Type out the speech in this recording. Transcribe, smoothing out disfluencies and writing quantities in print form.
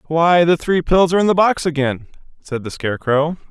"Why, the 3 pills are in the box again," said the Scarecrow.